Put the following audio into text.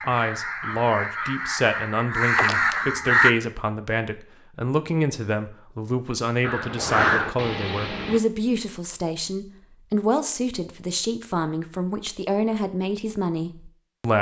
Eyes, large, deep-set, and unblinking, fixed their gaze upon the bandit, and looking into them, Leloup was unable to decide what color they were. It was a beautiful station, and well suited for the sheep farming from which the owner had made his money.